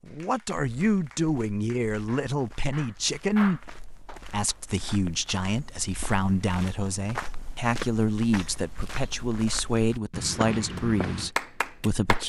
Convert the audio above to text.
"What are you doing here, little penny chicken?" asked the huge giant as he frowned down at Jose. Spectacular leaves that perpetually swayed with the slightest breeze, with a